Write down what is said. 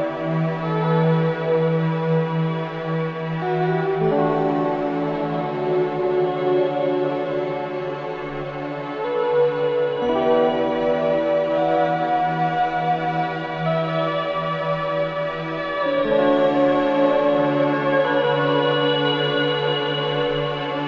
(no speech)